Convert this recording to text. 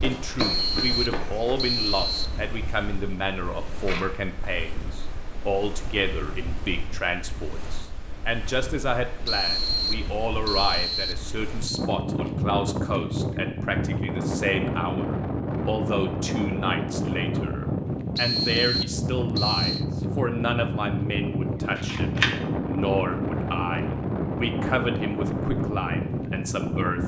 In truth, we would have all been lost had we come in the manner of former campaigns, all together in big transports. And just as I had planned, we all arrived at a certain spot on Klaus Coast at practically the same hour, although 2 nights later. And there he still lies, for none of my men would touch him, nor would I. We covered him with quicklime and some earth